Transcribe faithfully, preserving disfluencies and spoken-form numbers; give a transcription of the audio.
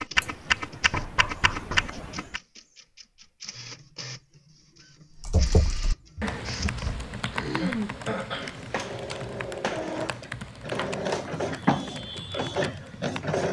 (no speech)